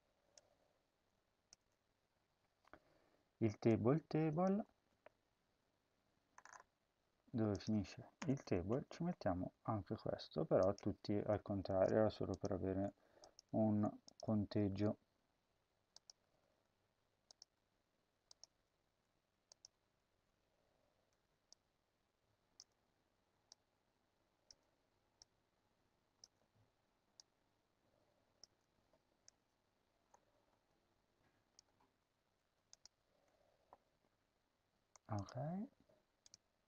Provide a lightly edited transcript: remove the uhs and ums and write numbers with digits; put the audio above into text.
Il table, dove finisce il table ci mettiamo anche questo, però tutti al contrario, era solo per avere un conteggio. Ok,